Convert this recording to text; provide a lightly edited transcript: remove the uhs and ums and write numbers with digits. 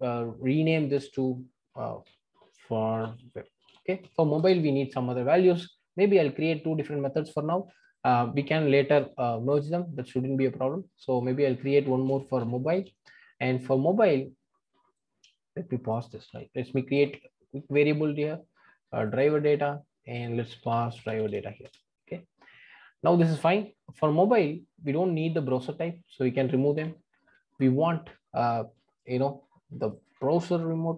rename this to for web. Okay, for mobile, we need some other values. Maybe I'll create 2 different methods for now. We can later merge them. That shouldn't be a problem. So maybe I'll create one more for mobile. And for mobile, let me pause this. Right? Let me create a quick variable here, driver data, and let's pass driver data here. Okay. Now this is fine. For mobile, we don't need the browser type, so we can remove them. We want, the browser remote